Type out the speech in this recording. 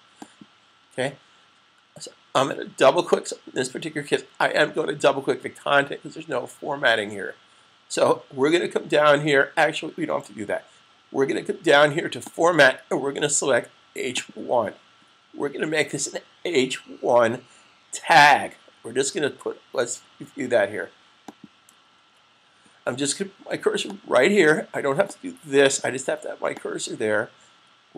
Okay, so I'm going to double click in this particular case. I am going to double click the content because there's no formatting here. So we're going to come down here. Actually, we don't have to do that. We're going to come down here to format, and we're going to select H1. We're going to make this an H1 tag. We're just going to put, let's do that here. I'm just going to put my cursor right here. I don't have to do this. I just have to have my cursor there.